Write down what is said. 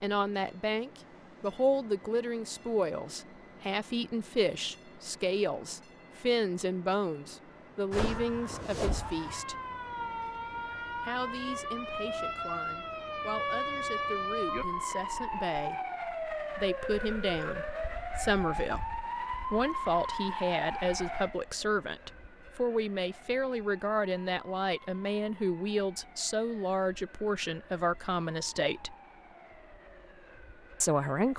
and on that bank, behold the glittering spoils, half-eaten fish, scales, fins and bones, the leavings of his feast. How these impatient climb, while others at the root incessant bay. They put him down. Somerville. One fault he had as a public servant, for we may fairly regard in that light a man who wields so large a portion of our common estate. So I rang